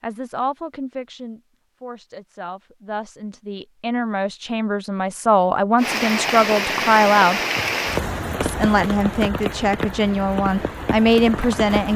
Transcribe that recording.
As this awful conviction forced itself thus into the innermost chambers of my soul, I once again struggled to cry aloud and let him think the check a genuine one. I made him present it and